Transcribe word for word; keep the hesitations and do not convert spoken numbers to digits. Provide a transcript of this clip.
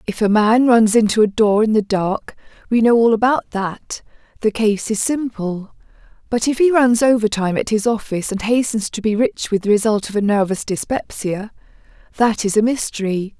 If a man runs into a door in the dark, we know all about that. The case is simple. But if he runs overtime at his office and hastens to be rich with the result of a nervous dyspepsia, that is a mystery.